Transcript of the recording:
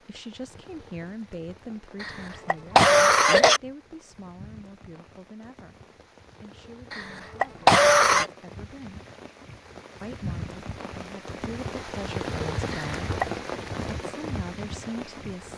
If she just came here and bathed them 3 times in the water, they would be smaller and more beautiful than ever, and she would be more lovely than ever been. White marble had to do with the pleasure grounds again, but somehow there seemed to be a